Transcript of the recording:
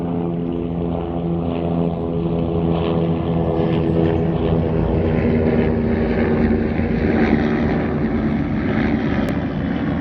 (no speech)